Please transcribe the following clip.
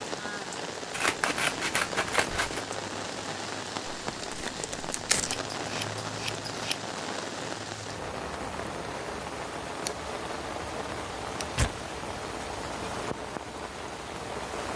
(no speech)